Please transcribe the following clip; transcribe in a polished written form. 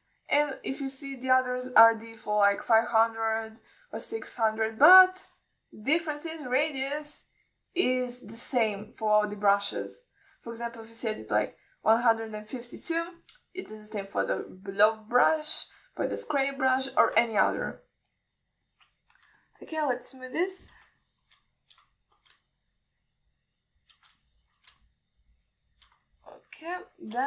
And if you see, the others are for like 500 or 600, but difference in radius is the same for all the brushes. For example, if you set it like 152, it is the same for the blow brush, for the spray brush, or any other. Okay, let's smooth this. Okay, then